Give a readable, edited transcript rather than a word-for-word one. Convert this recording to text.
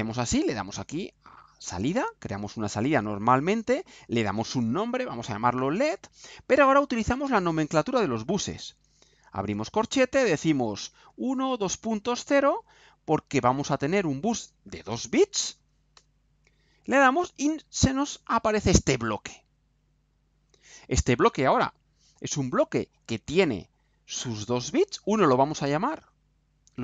hacemos así, le damos aquí salida, creamos una salida normalmente, le damos un nombre, vamos a llamarlo LED, pero ahora utilizamos la nomenclatura de los buses. Abrimos corchete, decimos 1, 2.0, porque vamos a tener un bus de 2 bits. Le damos y se nos aparece este bloque. Este bloque ahora es un bloque que tiene sus 2 bits, uno lo vamos a llamar